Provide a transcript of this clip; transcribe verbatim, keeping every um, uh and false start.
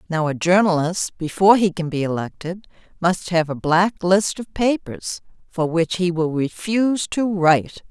Now, a journalist, before he can be elected, must have a black list of papers for which he will refuse to write.